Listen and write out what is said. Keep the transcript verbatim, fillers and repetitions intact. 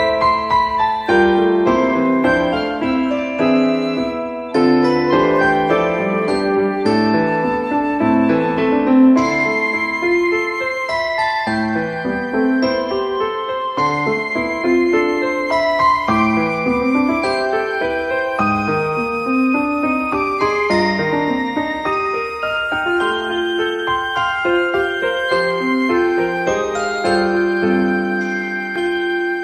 (no speech)